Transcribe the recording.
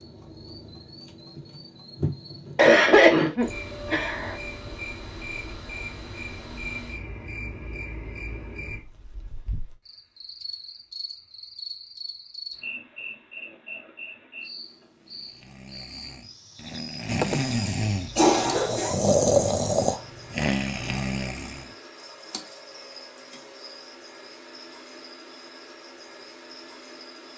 (no speech)